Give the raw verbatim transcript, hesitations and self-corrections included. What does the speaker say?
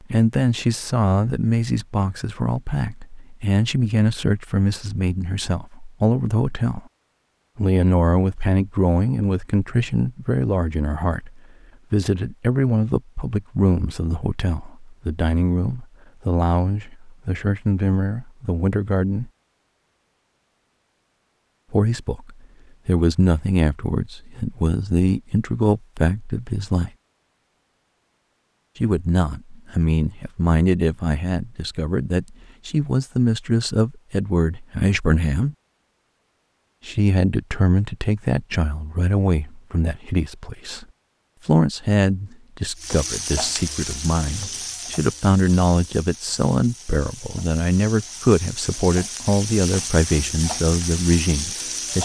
And then she saw that Maisie's boxes were all packed, and she began a search for Missus Maiden herself, all over the hotel. Leonora, with panic growing and with contrition very large in her heart, visited every one of the public rooms of the hotel, the dining room, the lounge, the Kirchenzimmer, the winter garden. For he spoke. There was nothing afterwards. It was the integral fact of his life. She would not, I mean, have minded if I had discovered that she was the mistress of Edward Ashburnham. She had determined to take that child right away from that hideous place. Florence had discovered this secret of mine. Should have found her knowledge of it so unbearable that I never could have supported all the other privations of the regime.